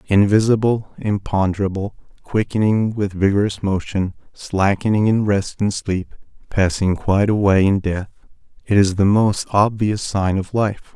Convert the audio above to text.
invisible, imponderable, quickening with vigorous motion, slackening in rest and sleep, passing quite away in death. It is the most obvious sign of life.